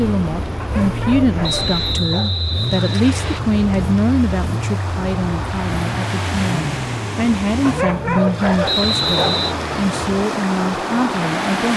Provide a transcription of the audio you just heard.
Guillemot impudently struck to him that at least the Queen had known about the trick played on the Cardinal at the time, and had in fact been home close to her, and saw and laughed heartily again.